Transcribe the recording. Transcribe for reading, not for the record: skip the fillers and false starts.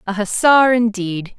A hussar indeed!